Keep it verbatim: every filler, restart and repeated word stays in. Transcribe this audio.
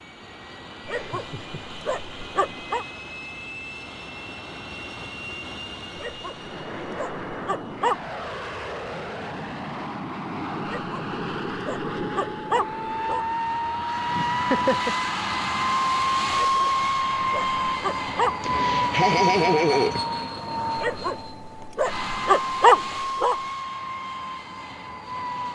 (no speech)